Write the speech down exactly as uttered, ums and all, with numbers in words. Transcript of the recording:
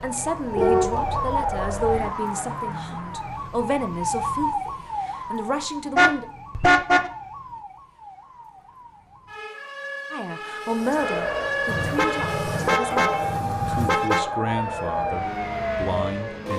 and suddenly he dropped the letter as though it had been something hot, or venomous, or filthy, and rushing to the window... fire, or murder, he threw it up to his mouth. Toothless grandfather, blind and